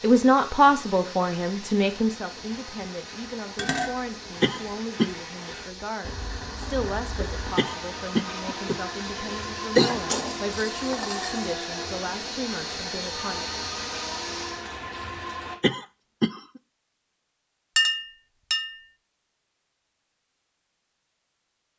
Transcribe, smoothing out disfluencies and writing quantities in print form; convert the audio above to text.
It was not possible for him to make himself independent even of those Florentines who only greeted him with regard; still less was it possible for him to make himself independent of Romola. By virtue of these conditions the last 3 months had been upon him.